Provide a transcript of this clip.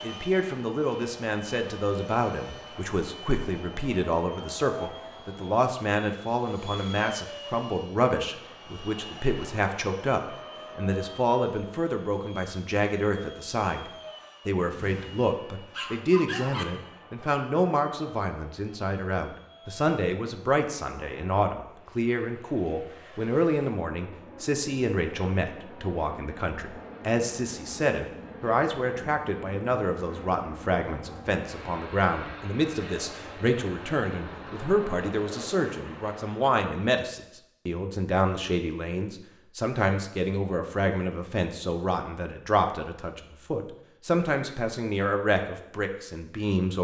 It appeared from the little this man said to those about him, which was quickly repeated all over the circle, that the lost man had fallen upon a mass of crumbled rubbish with which the pit was half choked up, and that his fall had been further broken by some jagged earth at the side. They were afraid to look, but they did examine it, and found no marks of violence inside or out. The Sunday was a bright Sunday in autumn, clear and cool, when early in the morning Sissy and Rachel met to walk in the country. As Sissy said it, her eyes were attracted by another of those rotten fragments of fence upon the ground. In the midst of this, Rachel returned, and with her party there was a surgeon who brought some wine and medicines. Fields and down the shady lanes, sometimes getting over a fragment of a fence so rotten that it dropped at a touch of a foot, sometimes passing near a wreck of bricks and beams